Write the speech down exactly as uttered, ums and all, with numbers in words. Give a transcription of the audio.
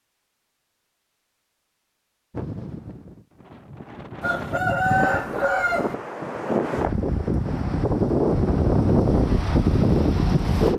(no speech)